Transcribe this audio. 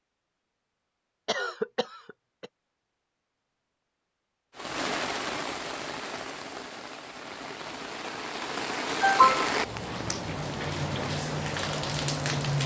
(no speech)